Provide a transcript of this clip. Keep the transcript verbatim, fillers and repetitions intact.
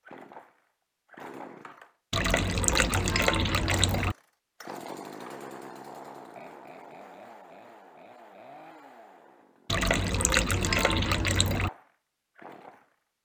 (no speech)